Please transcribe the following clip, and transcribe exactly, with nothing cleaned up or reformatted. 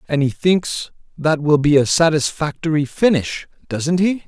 And he thinks that will be a satisfactory finish, doesn't he?